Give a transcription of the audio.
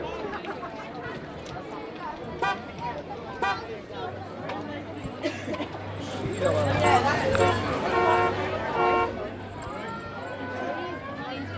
(no speech)